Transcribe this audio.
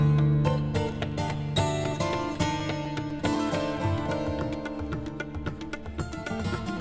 (no speech)